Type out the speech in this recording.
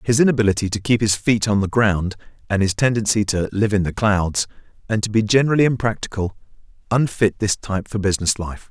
his inability to keep his feet on the ground, and his tendency to live in the clouds, and to be generally impractical, unfit this type for business life.